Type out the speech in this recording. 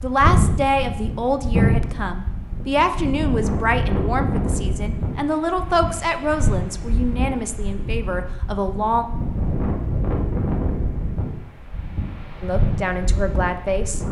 The last day of the old year had come. The afternoon was bright and warm for the season, and the little folks at Roselands were unanimously in favor of a long look down into her glad face.